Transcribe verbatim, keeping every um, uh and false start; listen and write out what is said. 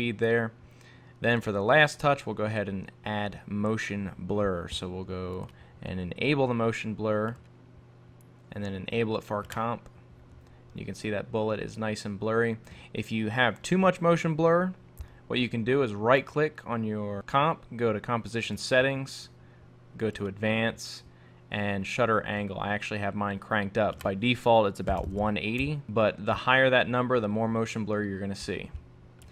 speed there. Then for the last touch, we'll go ahead and add motion blur. So we'll go and enable the motion blur, and then enable it for our comp. You can see that bullet is nice and blurry. If you have too much motion blur, what you can do is right click on your comp, go to composition settings, go to advance, and shutter angle. I actually have mine cranked up. By default it's about one eighty, but the higher that number, the more motion blur you're going to see.